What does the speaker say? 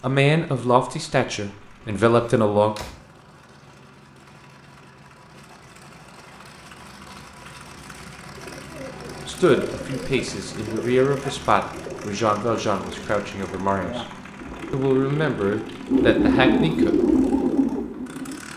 A man of lofty stature, enveloped in a long stood a few paces in the rear of the spot where Jean Valjean was crouching over Marius. You will remember that the hackney cook